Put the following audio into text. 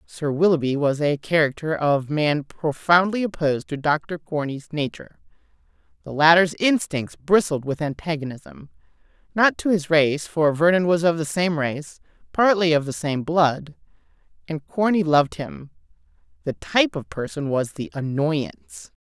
Sir Willoughby was a character of man profoundly opposed to Dr. Corney's nature. The latter's instincts bristled with antagonism, not to his race, for Vernon was of the same race, partly of the same blood, and Corney loved him. The type of person was the annoyance.